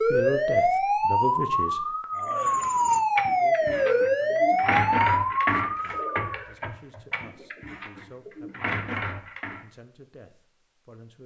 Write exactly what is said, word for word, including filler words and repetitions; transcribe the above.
fear of death, love of riches, and love of as wishes to us be self-abnegation, contempt of death, voluntary